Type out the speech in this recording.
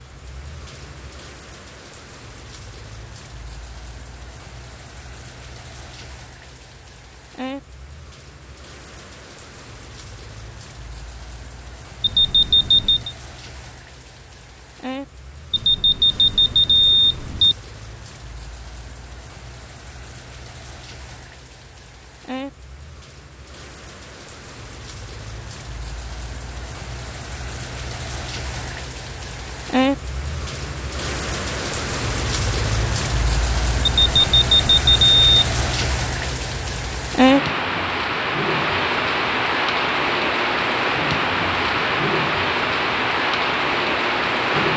(no speech)